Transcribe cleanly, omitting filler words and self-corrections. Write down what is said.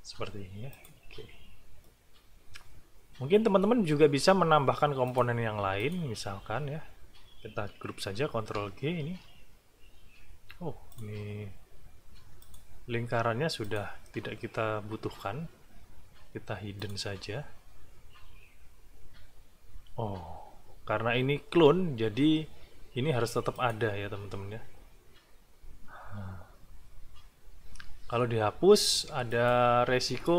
seperti ini ya. Oke. Mungkin teman-teman juga bisa menambahkan komponen yang lain, misalkan ya, kita grup saja Ctrl G ini. Oh, ini lingkarannya sudah tidak kita butuhkan, kita hidden saja. Oh, karena ini clone, jadi ini harus tetap ada ya teman-teman ya. Kalau dihapus ada resiko